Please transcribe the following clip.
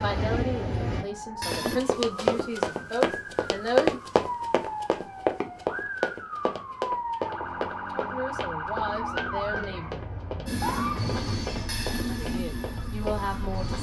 Fidelity will be placed until the principal duties of both, and those partners or wives of their neighbors. You will have more to